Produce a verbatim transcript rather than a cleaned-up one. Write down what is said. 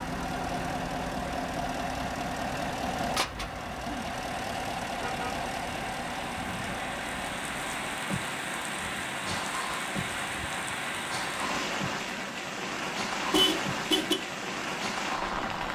(no speech)